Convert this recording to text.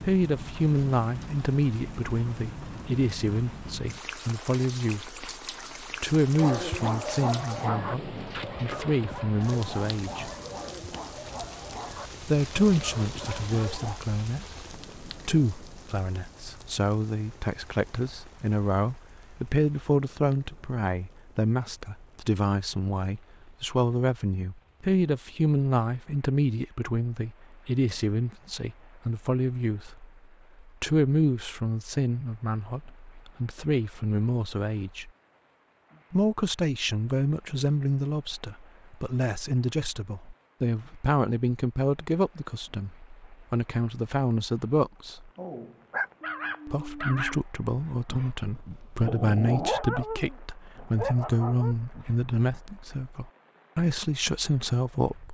period of human life intermediate between the idiocy of infancy and the folly of youth, 2 removes from sin of motherhood, and 3 from remorse of age. There are 2 instruments that are worse than a clarinet, 2 clarinets. So the tax collectors, in a row, appeared before the throne to pray their master to devise some way to swell the revenue. Period of human life intermediate between the idiocy of infancy and the folly of youth, 2 removes from the sin of manhood, and 3 from remorse of age. Small crustacean very much resembling the lobster, but less indigestible. They have apparently been compelled to give up the custom, on account of the foulness of the brooks. Puffed, indestructible, or taunton, bred by nature to be kicked when things go wrong in the domestic circle. Nicely shuts himself up